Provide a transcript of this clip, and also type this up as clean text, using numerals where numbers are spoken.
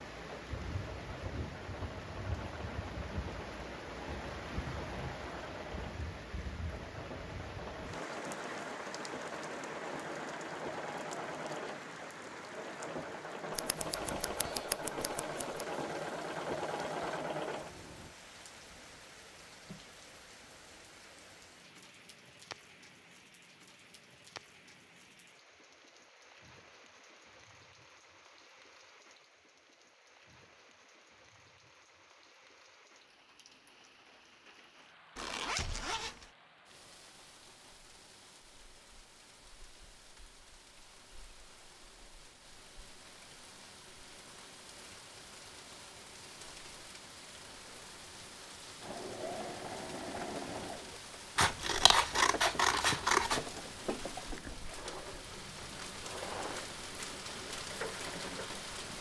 (no speech)